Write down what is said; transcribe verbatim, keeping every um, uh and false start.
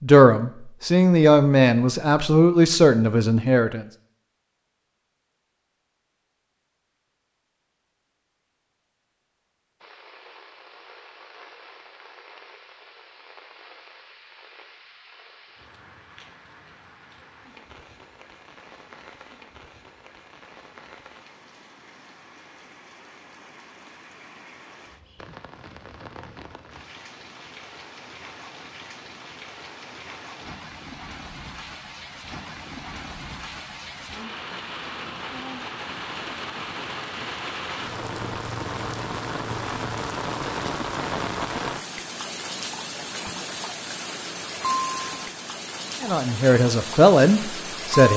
Durham, seeing the young man, was absolutely certain of his inheritance. "I cannot inherit as a felon," said